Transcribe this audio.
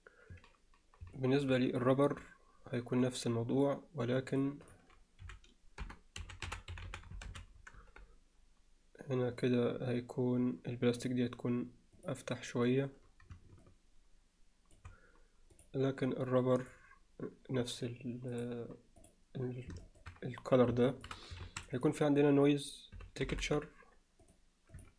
بالنسبة للربر هيكون نفس الموضوع، ولكن هنا كده هيكون البلاستيك دي هتكون افتح شوية، لكن الربر نفس الكلر ده. هيكون في عندنا نويز تكتشر